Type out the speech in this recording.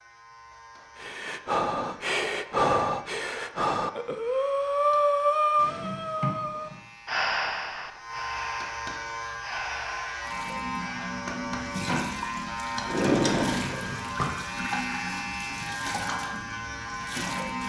(no speech)